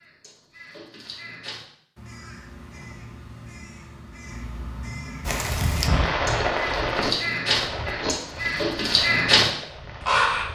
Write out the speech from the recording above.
(no speech)